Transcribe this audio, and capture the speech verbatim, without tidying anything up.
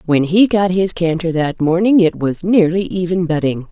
When he got his canter that morning, it was nearly even betting.